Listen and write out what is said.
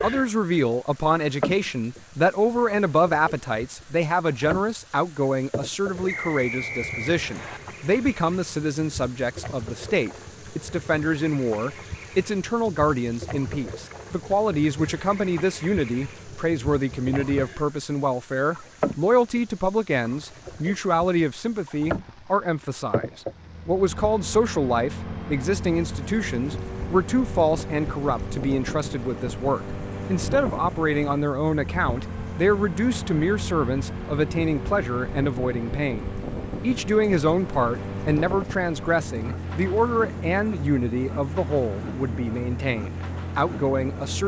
Others reveal, upon education, that over and above appetites, they have a generous, outgoing, assertively courageous disposition. They become the citizen subjects of the state, its defenders in war, its internal guardians in peace. The qualities which accompany this unity, praiseworthy community of purpose and welfare, loyalty to public ends, mutuality of sympathy, are emphasized. What was called social life, existing institutions, were too false and corrupt to be entrusted with this work. Instead of operating on their own account, they are reduced to mere servants of attaining pleasure and avoiding pain. Each doing his own part, and never transgressing, the order and unity of the whole would be maintained. Outgoing, assertive